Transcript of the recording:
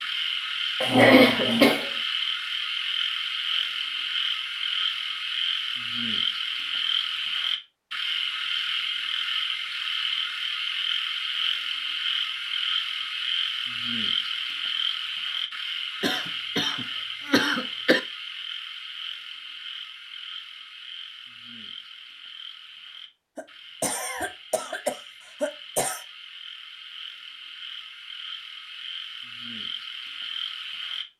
(no speech)